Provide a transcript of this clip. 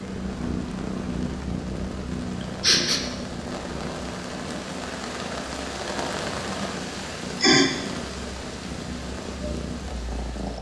(no speech)